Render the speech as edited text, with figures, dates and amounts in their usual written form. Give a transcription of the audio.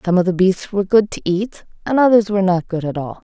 Some of the beasts were good to eat, and others were not good at all.